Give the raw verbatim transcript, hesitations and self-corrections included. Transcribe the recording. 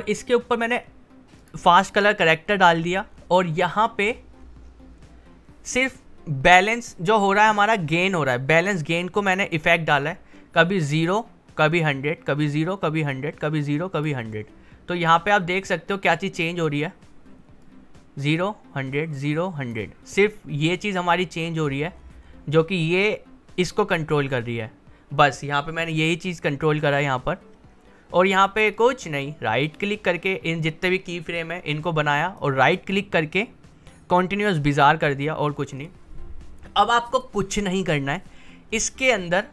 इसके ऊपर मैंने फास्ट कलर करेक्टर डाल दिया और यहाँ पे सिर्फ बैलेंस जो हो रहा है हमारा गेन हो रहा है, बैलेंस गेन को मैंने इफेक्ट डाला है, कभी ज़ीरो कभी हंड्रेड, कभी ज़ीरो कभी हंड्रेड, कभी ज़ीरो कभी हंड्रेड। तो यहाँ पे आप देख सकते हो क्या चीज़ चेंज हो रही है, ज़ीरो हंड्रेड ज़ीरो हंड्रेड, सिर्फ ये चीज़ हमारी चेंज हो रही है जो कि ये इसको कंट्रोल कर रही है। बस यहाँ पे मैंने यही चीज़ कंट्रोल करा है यहाँ पर, और यहाँ पे कुछ नहीं, राइट क्लिक करके इन जितने भी की फ्रेम है इनको बनाया और राइट क्लिक करके कॉन्टिन्यूस बिजार कर दिया और कुछ नहीं। अब आपको कुछ नहीं करना है, इसके अंदर